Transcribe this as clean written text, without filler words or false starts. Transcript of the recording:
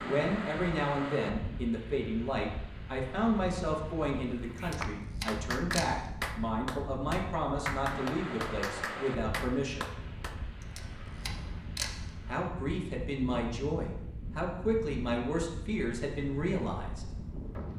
when, every now and then, in the fading light, I found myself going into the country, I turned back, mindful of my promise not to leave the place without permission. How brief had been my joy, how quickly my worst fears had been realized.